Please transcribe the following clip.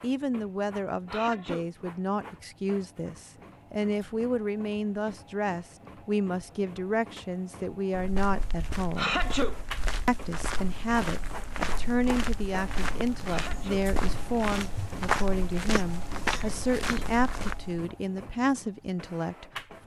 Even the weather of dog days would not excuse this, and if we would remain thus dressed, we must give directions that we are not at home. Practice and habit of turning to the active intellect there is formed, according to him, a certain aptitude in the passive intellect